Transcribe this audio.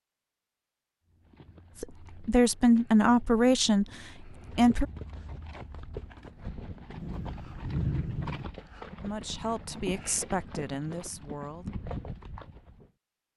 There's been an operation, and much help to be expected in this world.